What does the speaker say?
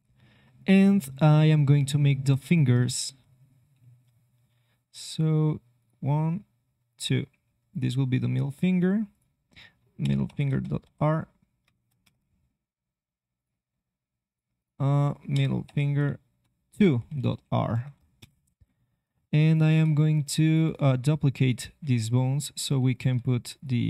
And I am going to make the fingers. So 1, 2. This will be the middle finger. Middle finger.r. Middle finger 2.r. And I am going to duplicate these bones so we can put the